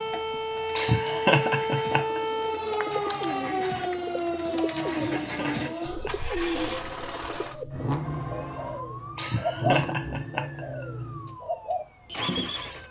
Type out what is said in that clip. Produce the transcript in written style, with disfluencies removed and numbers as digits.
(no speech)